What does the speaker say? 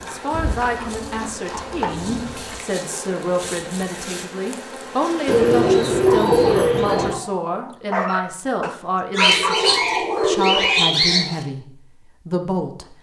As far as I can ascertain, said Sir Wilfrid meditatively, only the Duchess Delphia Montresor and myself are in the city. The shock had been heavy. The bolt